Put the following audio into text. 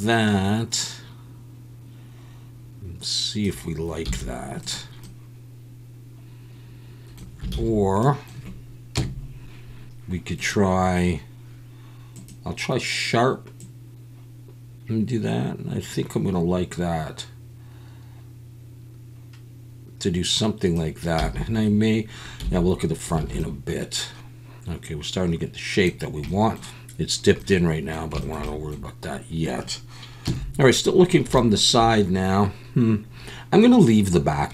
that. Let's see if we like that. Or we could try, I'll try sharp and do that. I think I'm going to like that. To do something like that. And I may, we'll look at the front in a bit. Okay, we're starting to get the shape that we want. It's dipped in right now, but we're not going to worry about that yet. All right, still looking from the side now. I'm going to leave the back